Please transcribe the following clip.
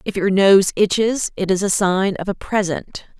If your nose itches, it is a sign of a present.